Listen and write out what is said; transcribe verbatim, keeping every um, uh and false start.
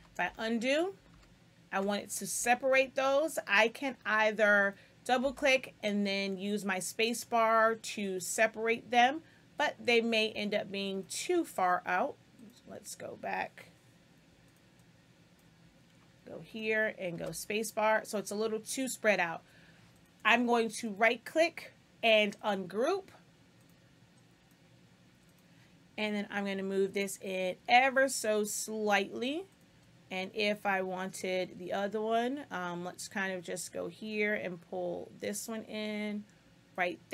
If I undo, I want it to separate those. I can either double click and then use my space bar to separate them, but they may end up being too far out. Let's go back. Go here and go space bar. So it's a little too spread out. I'm going to right click and ungroup. And then I'm going to move this in ever so slightly. And if I wanted the other one, um, let's kind of just go here and pull this one in right there.